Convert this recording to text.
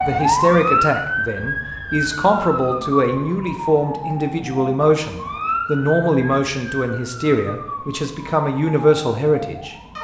The hysteric attack, then, is comparable to a newly formed individual emotion, the normal emotion to an hysteria which has become a universal heritage.